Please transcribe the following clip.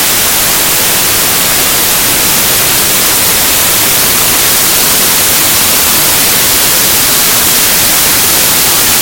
(no speech)